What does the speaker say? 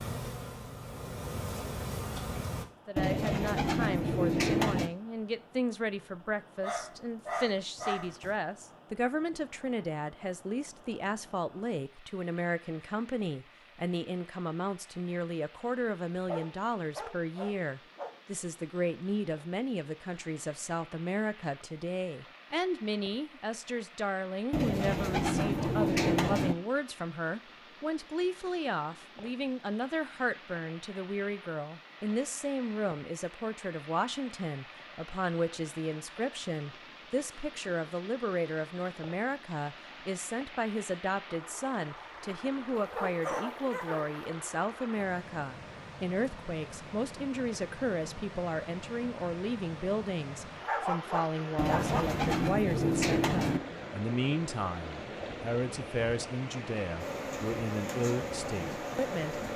that I had not time for this morning, and get things ready for breakfast, and finish Sadie's dress. The government of Trinidad has leased the asphalt lake to an American company, and the income amounts to nearly $250,000 per year. This is the great need of many of the countries of South America today. And Minnie, Esther's darling, who never received other than loving words from her, went gleefully off, leaving another heartburn to the weary girl. In this same room is a portrait of Washington, upon which is the inscription, "This picture of the liberator of North America is sent by his adopted son to him who acquired equal glory in South America." In earthquakes, most injuries occur as people are entering or leaving buildings, from falling walls, electric wires, etc. In the meantime, Herod's affairs in Judea were in an ill state. Equipment